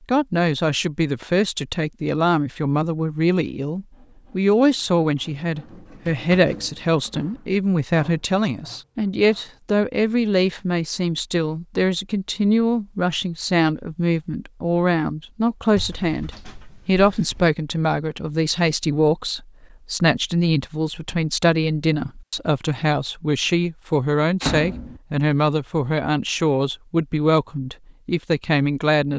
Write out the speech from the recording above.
God knows I should be the first to take the alarm if your mother were really ill. We always saw when she had her headaches at Helston, even without her telling us. And yet, though every leaf may seem still, there is a continual rushing sound of movement all round, not close at hand. He had often spoken to Margaret of these hasty walks, snatched in the intervals between study and dinner, after a house where she, for her own sake, and her mother for her Aunt Shaw's, would be welcomed, if they came in gladness